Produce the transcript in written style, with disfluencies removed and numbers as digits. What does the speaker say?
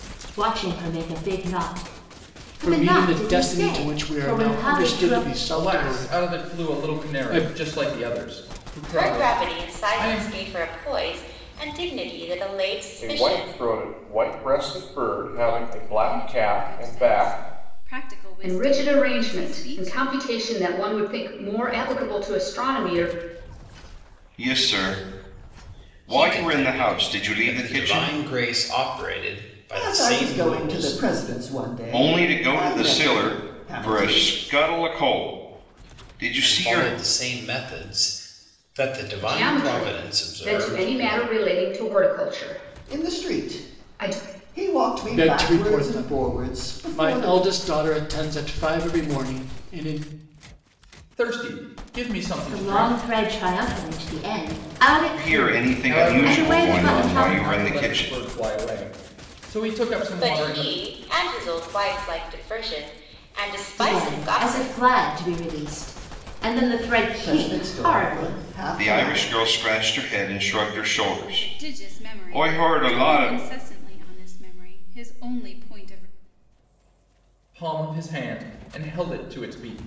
Watching her make a big knot. For meeting the destiny to which we are now understood to be self-directed. Out of it flew a little canary, just like the others. Her gravity and silence gave her a poise and dignity that allayed suspicion. A white-throated, white-breasted bird having a black cap and back. Practical wisdom. And rigid arrangement and computation that one would think more applicable to astronomy or... Yes, sir. While you were in the house, did you leave the kitchen? Divine Grace operated by the same rules. Going to the president's one day. Only to go to the cellar for a scuttle of coal. Did you see her? The same methods that the divine providence observed. Than to any matter relating to horticulture. In the street. He walked me backwards and forwards. My eldest daughter attends at 5 every morning, and in... Thirsty. Give me something. The long thread triumphant to the end. Hear anything unusual going on while you were in the kitchen? So he took up some water. But he and his old wife liked diversion, and despite some gossip, as if glad to be released. And then the thread kinked horribly. The Irish girl scratched her head and shrugged her shoulders. Prodigious memory. I heard a lot of... incessantly on this memory, his only point of... palm of his hand, and held it to its beat.